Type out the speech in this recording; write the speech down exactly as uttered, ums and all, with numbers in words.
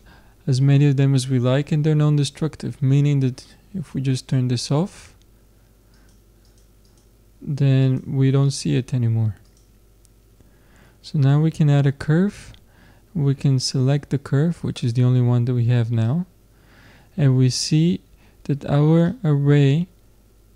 as many of them as we like, and they're non-destructive, meaning that if we just turn this off, then we don't see it anymore. So now we can add a curve. We can select the curve, which is the only one that we have now, and we see that our array